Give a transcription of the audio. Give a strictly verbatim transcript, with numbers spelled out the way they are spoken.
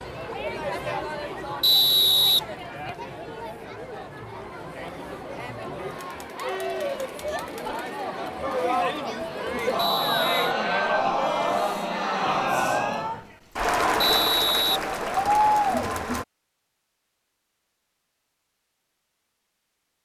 (no speech)